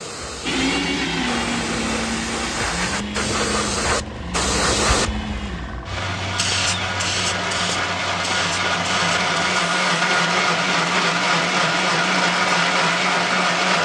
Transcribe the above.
(no speech)